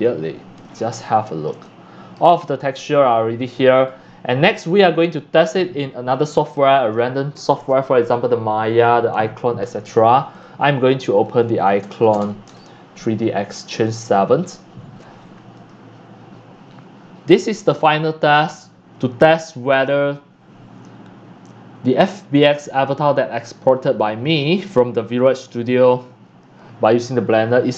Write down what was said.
clearly. Just have a look. All of the texture are already here. And next we are going to test it in another software, a random software, for example the Maya, the iClone, etc. I'm going to open the iClone 3D Exchange 7. This is the final test to test whether the FBX avatar that exported by me from the VRoid Studio by using the Blender is